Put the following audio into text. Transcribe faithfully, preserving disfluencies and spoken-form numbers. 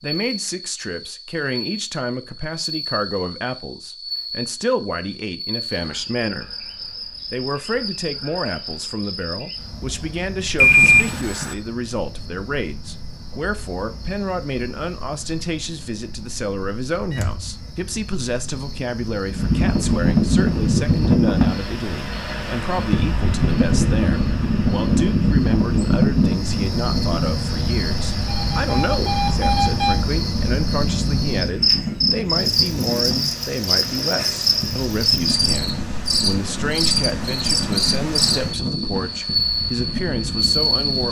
They made six trips, carrying each time a capacity cargo of apples, and still Whitey ate in a famished manner. They were afraid to take more apples from the barrel, which began to show conspicuously the result of their raids. Wherefore, Penrod made an unostentatious visit to the cellar of his own house. Pipsy possessed a vocabulary for cat swearing certainly second to none out of Italy, and probably equal to the best there, while Duke remembered and uttered things he had not thought of for years. "I don't know," Sam said frankly, and unconsciously he added, "They might be more and they might be less. Little refuse can." When the strange cat ventured to ascend the steps of the porch, his appearance was so unwarlike